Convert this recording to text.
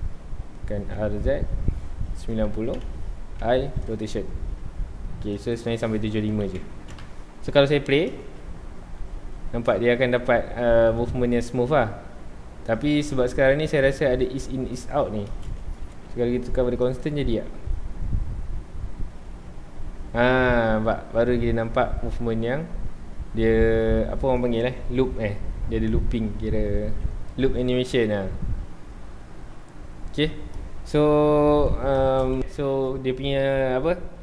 kan RZ 90 I rotation. Okay, so sebenarnya sampai 75 je. So kalau saya play, nampak dia akan dapat movement yang smooth lah. Tapi sebab sekarang ni saya rasa ada ease in ease out ni, sekali kita tukar pada constant jadi tak? Baru kita nampak movement yang dia, apa orang panggil loop dia ada looping, kira loop animation lah. Okay, so dia punya apa,